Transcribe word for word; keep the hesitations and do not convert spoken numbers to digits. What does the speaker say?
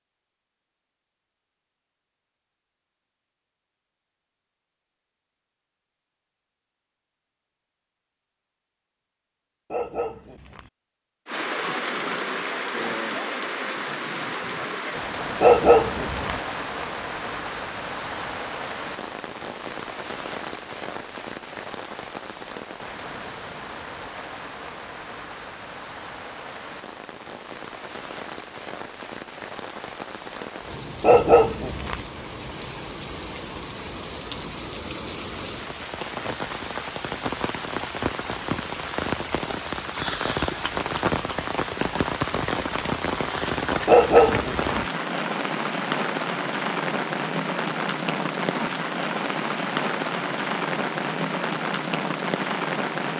(no speech)